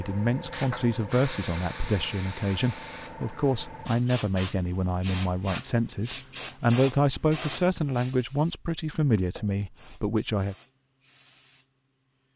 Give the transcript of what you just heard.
immense quantities of verses on that pedestrian occasion. Of course, I never make any when I am in my right senses, and that I spoke a certain language once pretty familiar to me, but which I have